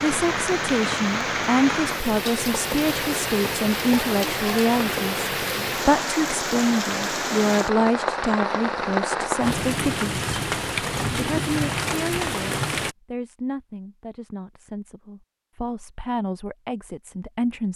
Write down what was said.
This exaltation and this progress of spiritual states and intellectual realities. But to explain them, you are obliged to have recourse to sensible figures, because in the exterior world there is nothing that is not sensible. False panels were exits and entrances.